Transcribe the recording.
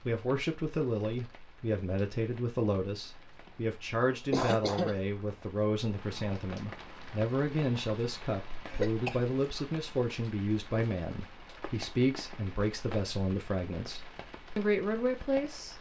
We have worshipped with the lily, we have meditated with the lotus, we have charged in battle array with the rose and the chrysanthemum. Never again shall this cup, polluted by the lips of misfortune, be used by man. He speaks and breaks the vessel into fragments. A great roadway place?